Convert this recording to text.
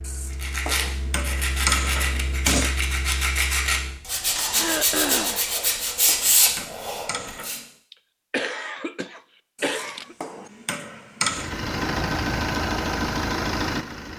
(no speech)